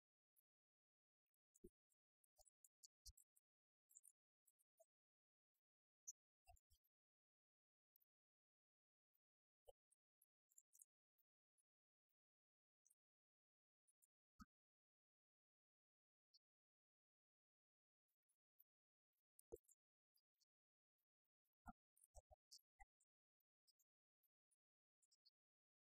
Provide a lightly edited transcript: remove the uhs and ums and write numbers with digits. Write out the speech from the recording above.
(no speech)